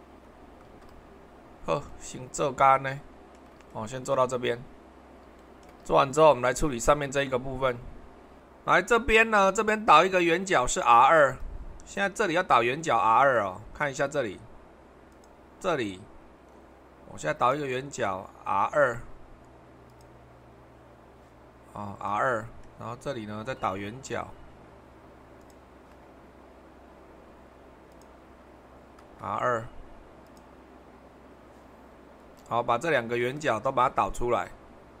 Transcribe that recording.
好，先做干呢。先做到这边。做完之后，我们来处理上面这一个部分。来这边呢，这边导一个圆角是 R2， 现在这里要导圆角 R2 哦，看一下这里，我现在导一个圆角 R2， R2， 然后这里呢再导圆角 R2， 好，把这两个圆角都把它导出来。